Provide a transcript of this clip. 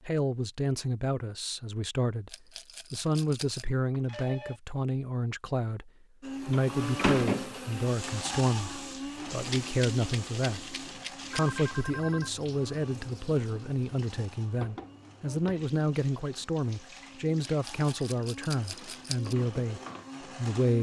Hail was dancing about us as we started. The sun was disappearing in a bank of tawny orange cloud. The night would be cold and dark and stormy, but we cared nothing for that. Conflict with the elements always added to the pleasure of any undertaking then. As the night was now getting quite stormy, James Duff counseled our return, and we obeyed. The way